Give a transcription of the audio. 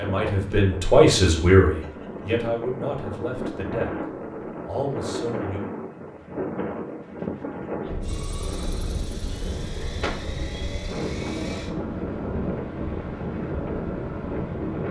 I might have been twice as weary, yet I would not have left the deck. All was so new.